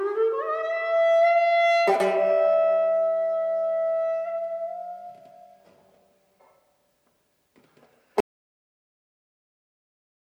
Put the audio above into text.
(no speech)